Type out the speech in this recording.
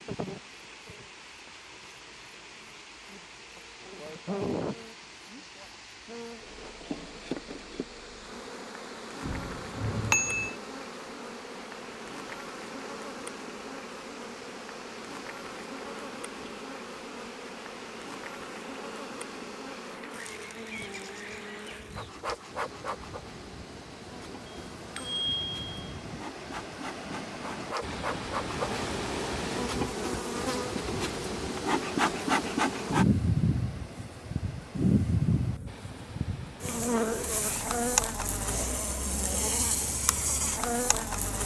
(no speech)